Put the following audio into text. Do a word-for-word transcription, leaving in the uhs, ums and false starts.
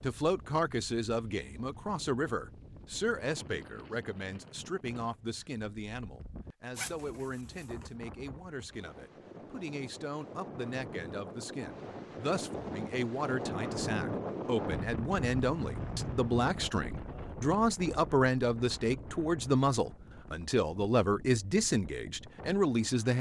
to float carcasses of game across a river. Sir S. Baker recommends stripping off the skin of the animal, as though it were intended to make a water skin of it, putting a stone up the neck end of the skin, thus forming a watertight sack, open at one end only. The black string draws the upper end of the stake towards the muzzle until the lever is disengaged and releases the